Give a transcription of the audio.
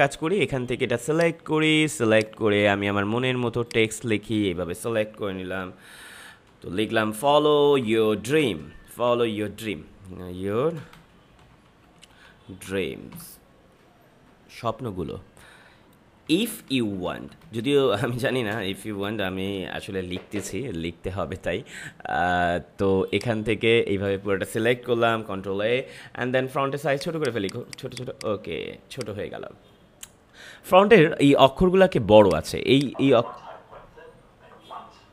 কাজ করি, এখান থেকে এটা সিলেক্ট করি, সিলেক্ট করে আমি আমার মনের মতো টেক্সট লিখি, এইভাবে সিলেক্ট করে নিলাম। তো লিখলাম follow your dream, follow your dream, your dreams, স্বপ্নগুলো। ইফ ইউ ওয়ান্ট, যদিও আমি জানি না ইফ ইউ ওয়ান্ট আমি আসলে লিখতেছি, লিখতে হবে তাই। তো এখান থেকে এইভাবে পুরোটা সিলেক্ট করলাম, কন্ট্রোল এ, অ্যান্ড দেন ফ্রন্টের সাইজ ছোটো করে ফেলি, ছোটো ছোটো, ওকে ছোটো হয়ে গেল। ফ্রন্টের এই অক্ষরগুলোকে বড় আছে, এই